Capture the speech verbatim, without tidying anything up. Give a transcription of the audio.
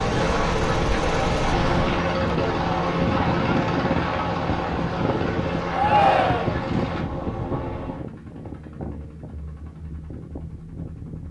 (no speech)